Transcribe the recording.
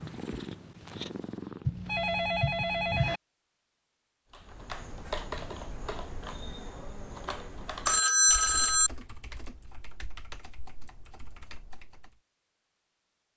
(no speech)